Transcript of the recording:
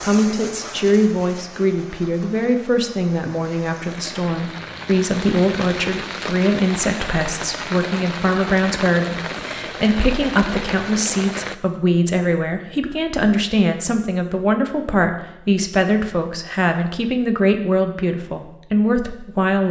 Tommy Tit's cheery voice greeted Peter the very first thing that morning after the storm. Trees of the old orchard, free of insect pests, working in Farmer Brown's garden, and picking up the countless seeds of weeds everywhere, he began to understand something of the wonderful part these feathered folks have in keeping the great world beautiful and worth while